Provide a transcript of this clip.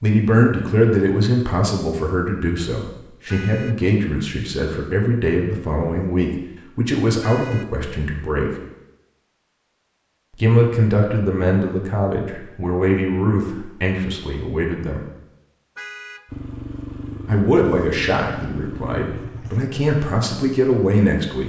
Lady Byrne declared that it was impossible for her to do so. She had engagements, she said, for every day of the following week, which it was out of the question to break. Gimblet conducted the men to the cottage, where Lady Ruth anxiously awaited them. "I would, like a shot," he replied, "but I can't possibly get away next week.